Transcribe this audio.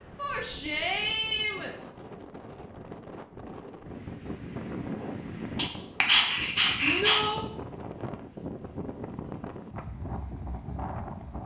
For shame! No!